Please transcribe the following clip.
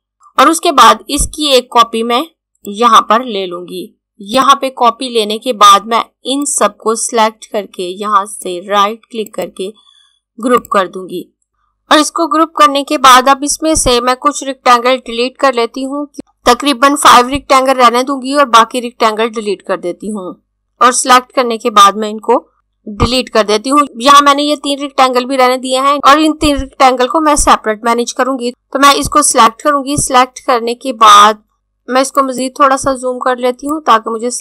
और उसके बाद इसकी एक कॉपी मैं यहाँ पर ले लूंगी। यहाँ पे कॉपी लेने के बाद मैं इन सबको सिलेक्ट करके यहाँ से राइट क्लिक करके ग्रुप कर दूंगी। और इसको ग्रुप करने के बाद अब इसमें से मैं कुछ रेक्टेंगल डिलीट कर लेती हूँ। तकरीबन 5 रेक्टेंगल रहने दूंगी और बाकी रेक्टेंगल डिलीट कर देती हूँ। और सिलेक्ट करने के बाद मैं इनको डिलीट कर देती हूँ। यहाँ मैंने ये 3 रेक्टेंगल भी रहने दिए हैं और इन 3 रेक्टेंगल को मैं सेपरेट मैनेज करूंगी। तो मैं इसको सिलेक्ट करूंगी। सिलेक्ट करने के बाद मैं इसको मजीद थोड़ा सा जूम कर लेती हूँ ताकि मुझे